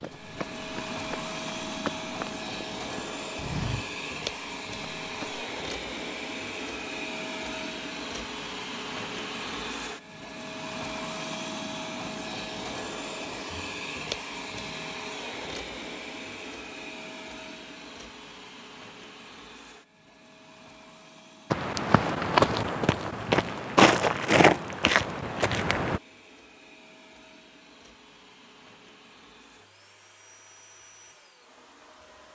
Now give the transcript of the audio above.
(no speech)